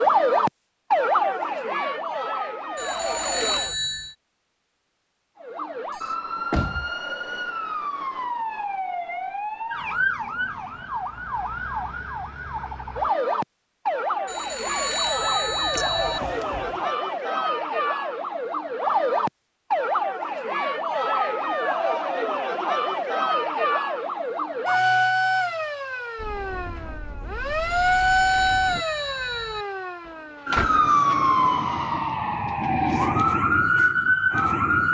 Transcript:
(no speech)